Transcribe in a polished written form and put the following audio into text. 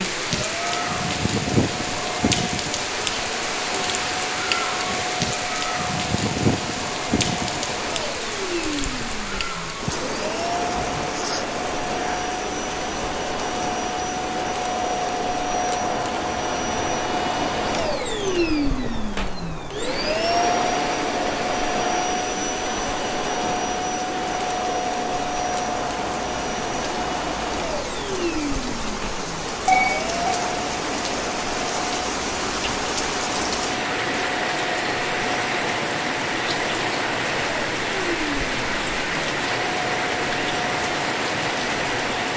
(no speech)